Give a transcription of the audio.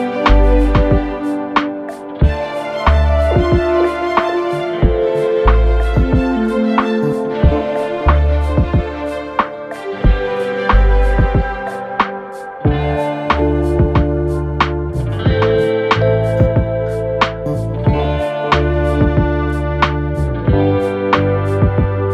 (no speech)